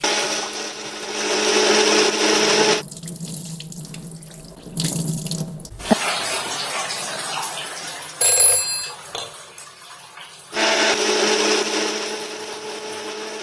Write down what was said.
(no speech)